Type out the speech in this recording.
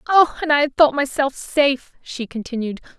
"Oh, and I had thought myself safe," she continued,